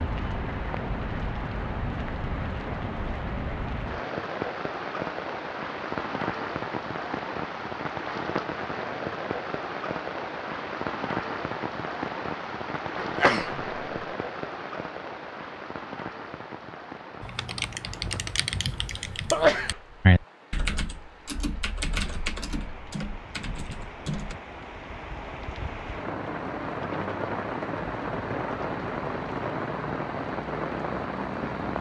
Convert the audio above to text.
(no speech)